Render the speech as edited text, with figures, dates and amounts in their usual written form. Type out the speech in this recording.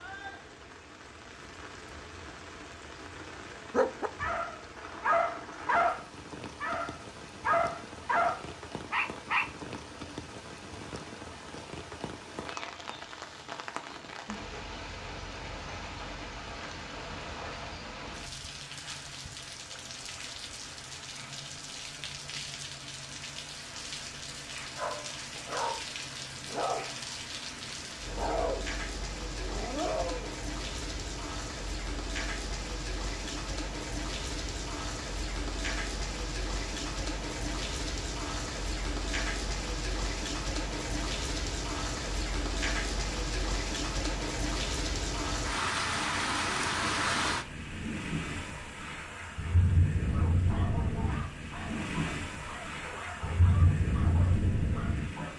(no speech)